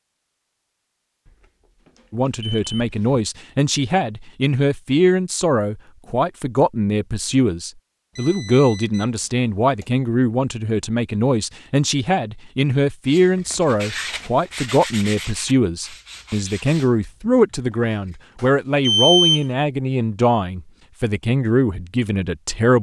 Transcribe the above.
wanted her to make a noise, and she had, in her fear and sorrow, quite forgotten their pursuers. The little girl didn't understand why the kangaroo wanted her to make a noise, and she had, in her fear and sorrow, quite forgotten their pursuers. As the kangaroo threw it to the ground, where it lay rolling in agony and dying, for the kangaroo had given it a terrible